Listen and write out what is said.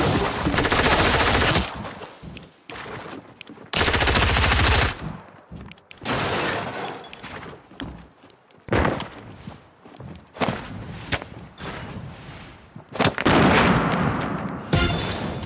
(no speech)